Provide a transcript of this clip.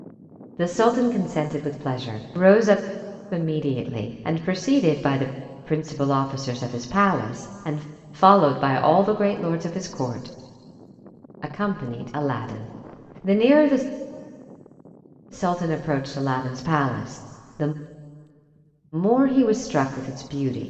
The sultan consented with pleasure, rose up immediately, and preceded by the principal officers of his palace, and followed by all the great lords of his court, accompanied Aladdin. The nearer the sultan approached Aladdin's palace, the more he was struck with its beauty.